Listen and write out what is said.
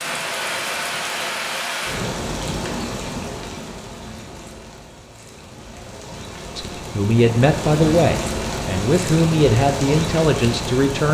whom he had met by the way, and with whom he had had the intelligence to return